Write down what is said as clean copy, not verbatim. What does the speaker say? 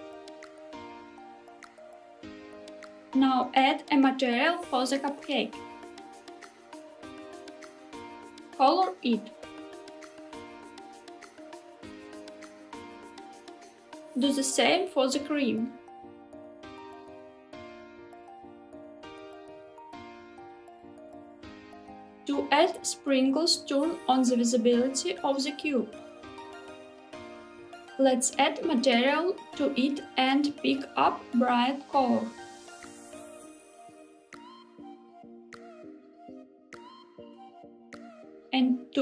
Now add a material for the cupcake. Color it. Do the same for the cream. To add sprinkles, turn on the visibility of the cube. Let's add material to it and pick up bright color. And